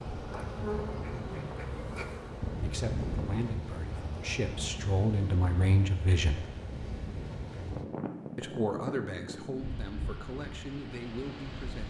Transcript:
Except that the landing party from the ship strolled into my range of vision. Or other bags hold them for collection, they will be presented.